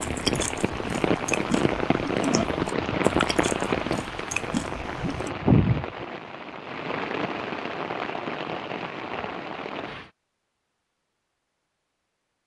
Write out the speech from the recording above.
(no speech)